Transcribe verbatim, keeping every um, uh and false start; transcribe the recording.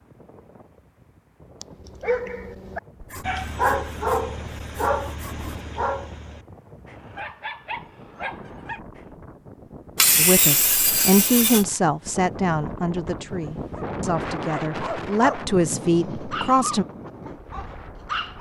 With it, and he himself sat down under the tree, off together, leapt to his feet, crossed him.